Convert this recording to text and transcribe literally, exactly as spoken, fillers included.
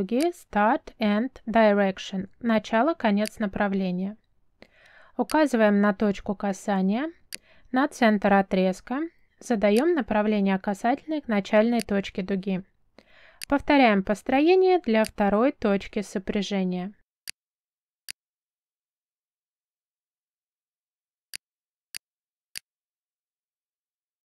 Start and Direction. Начало, конец направления. Указываем на точку касания, на центр отрезка. Задаем направление касательной к начальной точке дуги. Повторяем построение для второй точки сопряжения.